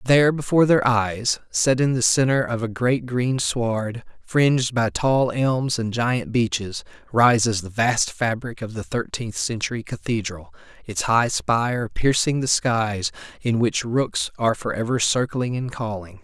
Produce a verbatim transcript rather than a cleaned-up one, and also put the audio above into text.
There before their eyes, set in the center of a great green sward, fringed by tall elms and giant beeches, rises the vast fabric of the thirteenth century cathedral, its high spire piercing the skies in which rooks are forever circling and calling.